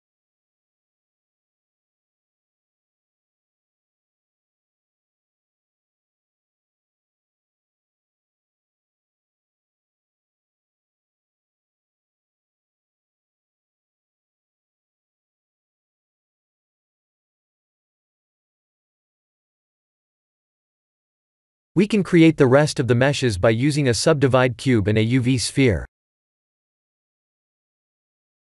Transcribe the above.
We can create the rest of the meshes by using a subdivide cube and a UV sphere.